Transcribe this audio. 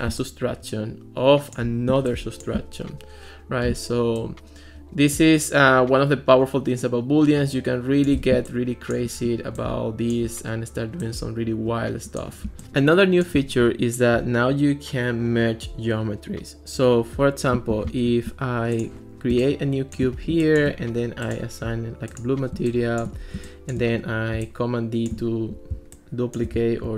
a subtraction of another subtraction, right? So this is one of the powerful things about Booleans. You can really get really crazy about this and start doing some really wild stuff. Another new feature is that now you can merge geometries. So for example, if I create a new cube here and then I assign it like a blue material, and then I Command D to duplicate or